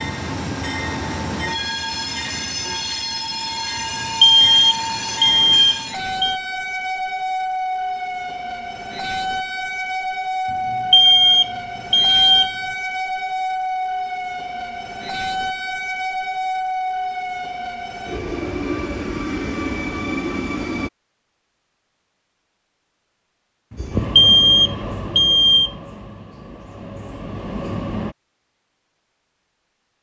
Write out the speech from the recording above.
(no speech)